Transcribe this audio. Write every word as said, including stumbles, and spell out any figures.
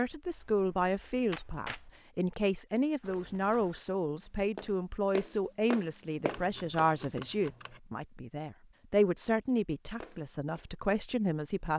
skirted the school by a field path, in case any of those narrow souls paid to employ so aimlessly the precious hours of his youth might be there. They would certainly be tactless enough to question him as he passed